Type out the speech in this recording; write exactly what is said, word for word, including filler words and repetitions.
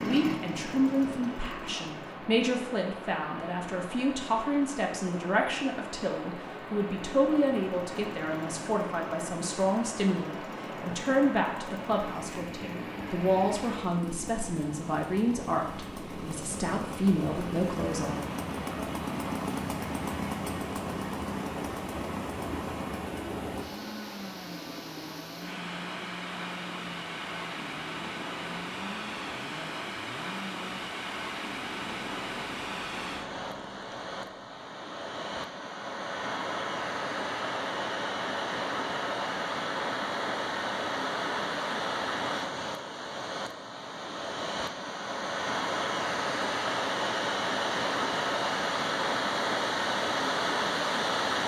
Weak and trembling from passion, Major Flint found that after a few tottering steps in the direction of Tilling, he would be totally unable to get there unless fortified by some strong stimulant, and turned back to the clubhouse with Tim. The walls were hung with specimens of Irene's art. It was a stout female with no clothes on.